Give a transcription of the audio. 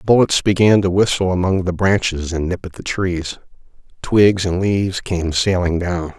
Bullets began to whistle among the branches and nip at the trees. Twigs and leaves came sailing down.